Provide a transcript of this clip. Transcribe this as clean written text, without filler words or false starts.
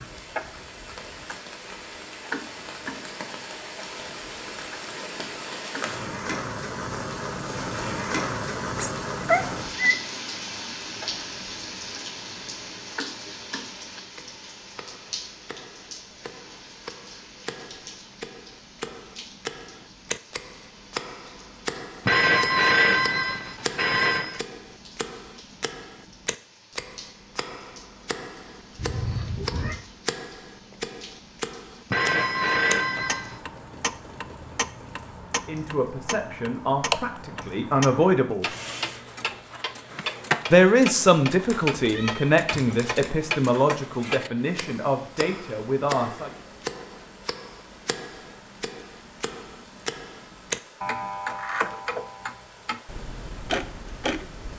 Into a perception are practically unavoidable. There is some difficulty in connecting this epistemological definition of data with our psyche.